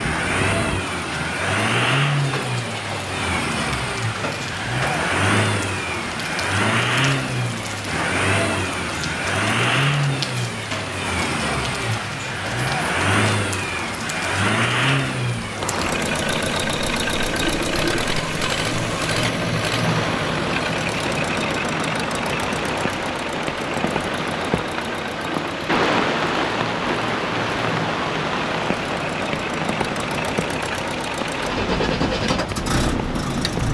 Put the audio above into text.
(no speech)